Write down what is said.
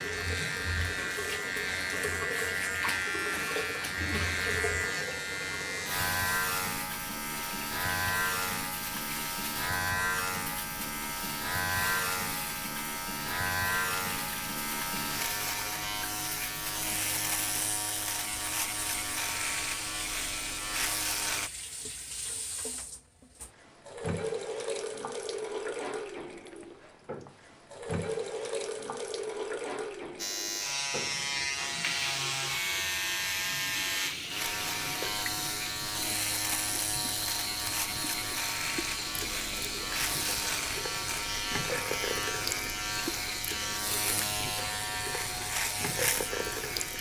(no speech)